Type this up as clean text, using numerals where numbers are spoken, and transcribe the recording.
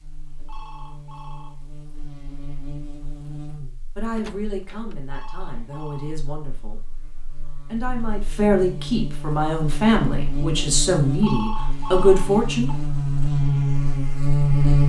But I've really come in that time, though it is wonderful. And I might fairly keep for my own family, which is so needy, a good fortune.